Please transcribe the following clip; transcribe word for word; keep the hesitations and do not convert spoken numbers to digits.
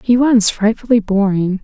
He was frightfully boring.